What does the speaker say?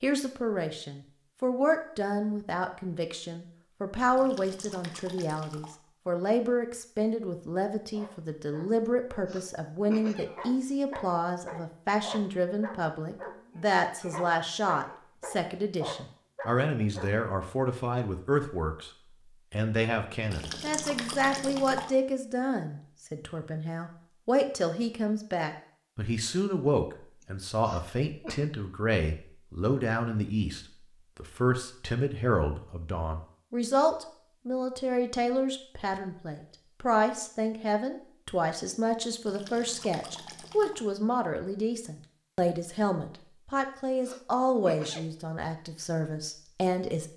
Here's a peroration. For work done without conviction, for power wasted on trivialities, for labor expended with levity for the deliberate purpose of winning the easy applause of a fashion-driven public, that's His Last Shot, 2nd edition. Our enemies there are fortified with earthworks, and they have cannon. That's exactly what Dick has done, said Torpenhow. Wait till he comes back. But he soon awoke and saw a faint tint of gray low down in the east, the first timid herald of dawn. Result, military tailor's pattern plate. Price, thank heaven, twice as much as for the first sketch, which was moderately decent. Plate is helmet. Pipe clay is always used on active service, and is